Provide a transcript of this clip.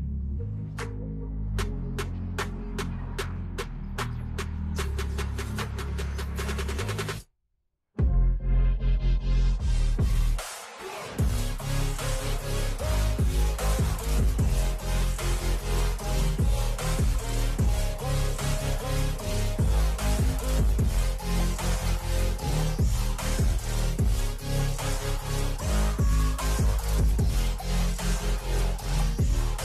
(no speech)